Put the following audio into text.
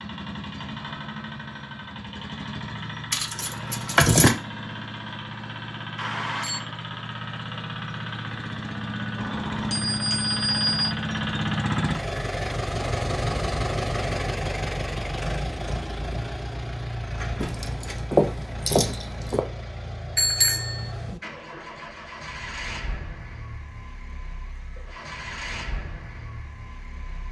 (no speech)